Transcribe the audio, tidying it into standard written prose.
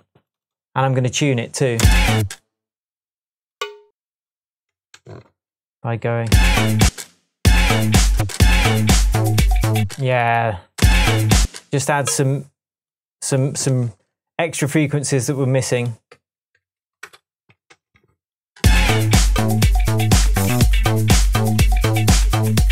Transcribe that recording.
And I'm going to tune it too by going, yeah, just add some extra frequencies that we're missing.